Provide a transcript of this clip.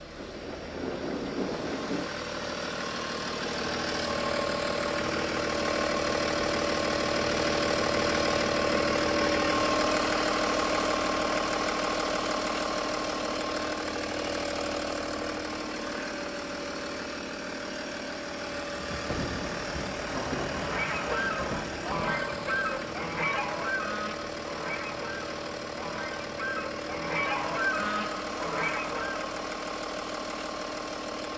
(no speech)